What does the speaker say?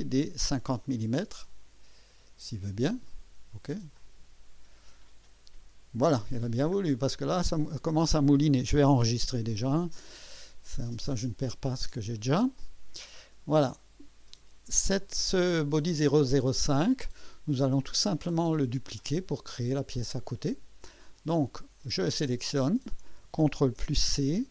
des 50 mm, s'il veut bien. Ok. Voilà, il a bien voulu, parce que là, ça commence à mouliner. Je vais enregistrer déjà. Comme ça, je ne perds pas ce que j'ai déjà. Voilà. Ce body 005, nous allons tout simplement le dupliquer pour créer la pièce à côté. Donc, je sélectionne, CTRL+C,